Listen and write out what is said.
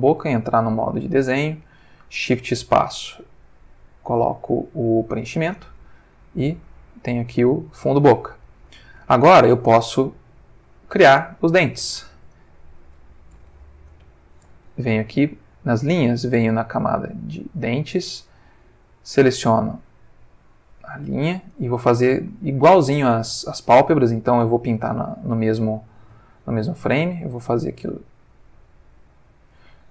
boca, entrar no modo de desenho, Shift espaço, coloco o preenchimento e tenho aqui o fundo boca. Agora eu posso criar os dentes. Venho aqui nas linhas, venho na camada de dentes, seleciono a linha e vou fazer igualzinho as pálpebras, então eu vou pintar no mesmo frame, eu vou fazer aqui